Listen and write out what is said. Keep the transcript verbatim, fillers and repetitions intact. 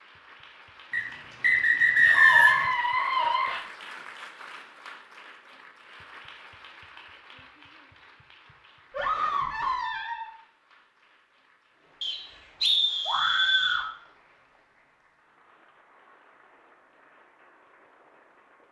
(no speech)